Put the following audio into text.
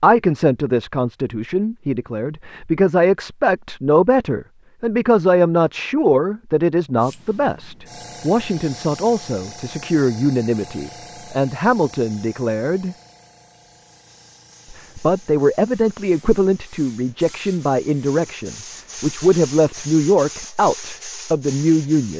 "I consent to this Constitution," he declared, "because I expect no better, and because I am not sure that it is not the best." Washington sought also to secure unanimity, and Hamilton declared, but they were evidently equivalent to rejection by indirection, which would have left New York out of the new Union.